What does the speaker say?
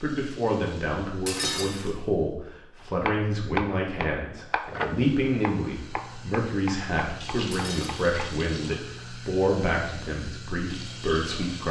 The four of them down towards the 1-foot hole, fluttering his wing-like hands, and leaping nimbly, Mercury's hat quivering in the fresh wind that bore back to him his brief bird-sweet cry.